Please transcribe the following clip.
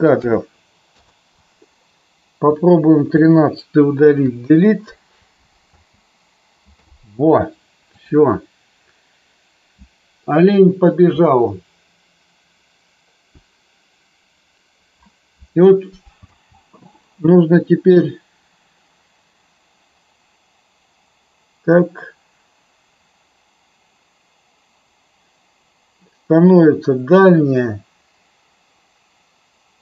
Так, попробуем 13 удалить, delete. Во, все. Олень побежал. И вот нужно теперь как становится дальняя